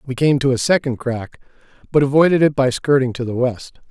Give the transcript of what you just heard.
We came to a second crack, but avoided it by skirting to the west.